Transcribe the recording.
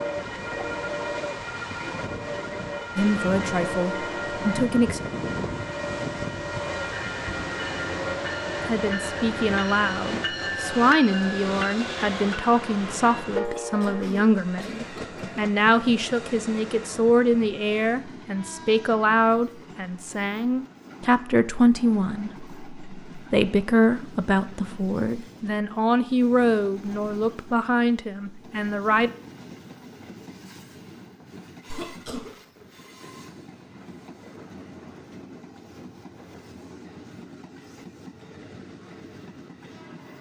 In for a trifle, and took an had been speaking aloud. Swinenbjorn had been talking softly to some of the younger men, and now he shook his naked sword in the air, and spake aloud, and sang. Chapter 21. They bicker about the ford. Then on he rode, nor looked behind him, and the rider